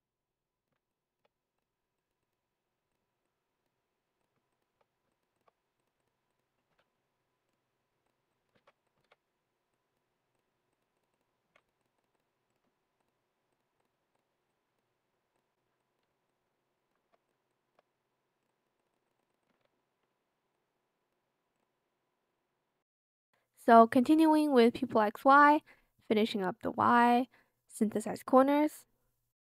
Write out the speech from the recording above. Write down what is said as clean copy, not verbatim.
So continuing with pupil XY, finishing up the Y, synthesize corners.